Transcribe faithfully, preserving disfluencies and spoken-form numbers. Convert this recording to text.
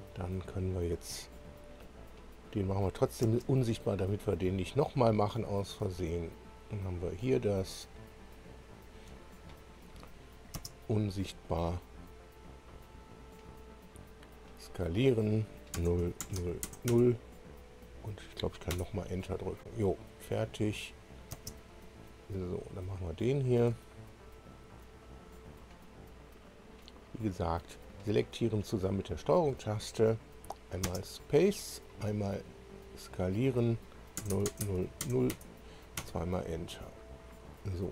Dann können wir jetzt, den machen wir trotzdem unsichtbar, damit wir den nicht nochmal machen aus Versehen. Dann haben wir hier das unsichtbar skalieren null null null und ich glaube, ich kann nochmal Enter drücken. Jo, fertig. So, dann machen wir den hier. Wie gesagt, selektieren zusammen mit der Steuerung-Taste. Einmal Space, einmal skalieren null null null, zweimal Enter. So,